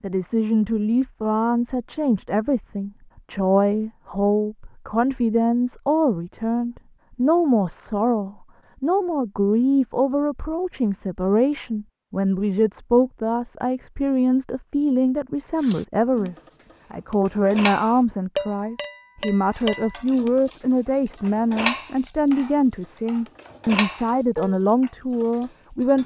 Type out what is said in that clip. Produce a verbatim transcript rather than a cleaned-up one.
The decision to leave France had changed everything. Joy, hope, confidence, all returned. No more sorrow, no more grief over approaching separation. When Brigitte spoke thus, I experienced a feeling that resembled avarice. I caught her in my arms and cried. He muttered a few words in a dazed manner, and then began to sing. We decided on a long tour. We went